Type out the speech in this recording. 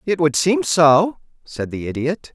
"It would seem so," said the idiot.